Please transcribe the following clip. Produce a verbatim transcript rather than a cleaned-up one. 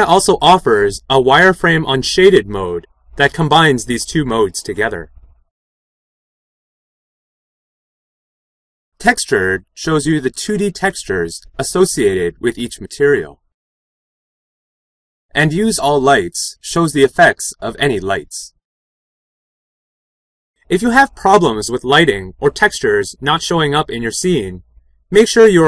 also offers a wireframe unshaded mode that combines these two modes together. Textured shows you the two D textures associated with each material. And Use All Lights shows the effects of any lights. If you have problems with lighting or textures not showing up in your scene, make sure you are